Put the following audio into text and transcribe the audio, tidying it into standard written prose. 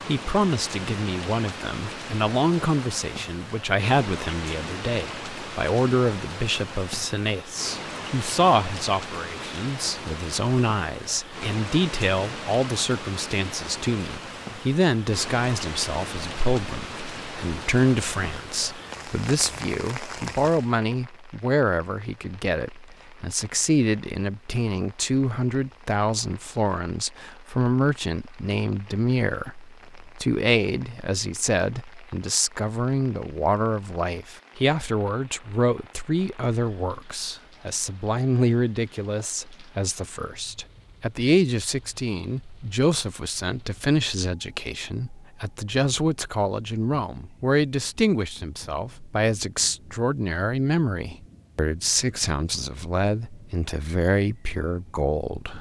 He promised to give me one of them in a long conversation which I had with him the other day, by order of the Bishop of Senés, who saw his operations with his own eyes, and detailed all the circumstances to me. He then disguised himself as a pilgrim, and returned to France. With this view, he borrowed money wherever he could get it, and succeeded in obtaining 200,000 florins from a merchant named Demire, to aid, as he said, in discovering the water of life. He afterwards wrote 3 other works, as sublimely ridiculous as the first. At the age of 16, Joseph was sent to finish his education at the Jesuits' College in Rome, where he distinguished himself by his extraordinary memory. He converted 6 ounces of lead into very pure gold.